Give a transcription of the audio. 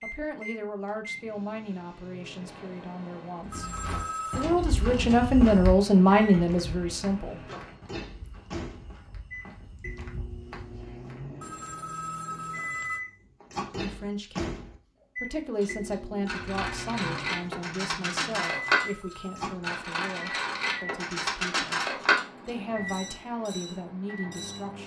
Apparently, there were large-scale mining operations carried on there once. The world is rich enough in minerals, and mining them is very simple. A French cat. Particularly since I plan to drop some times on this myself, if we can't turn off the war, to these people. They have vitality without needing destruction.